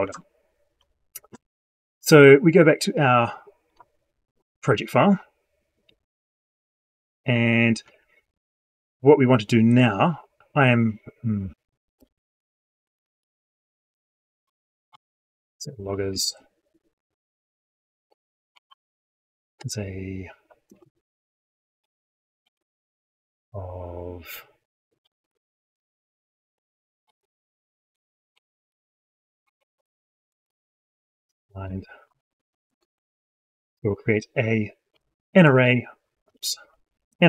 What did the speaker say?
So we go back to our project file, and what we want to do now, so loggers is of and we'll create an array